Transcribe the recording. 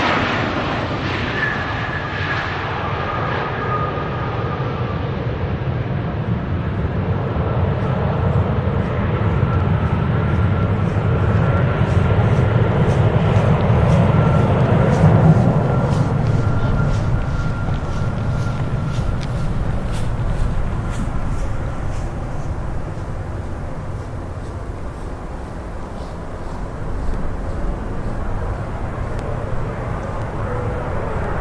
(no speech)